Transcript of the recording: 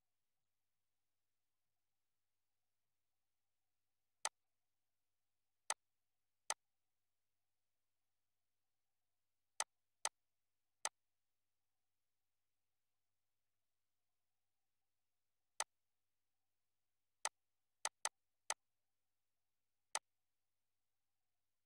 (no speech)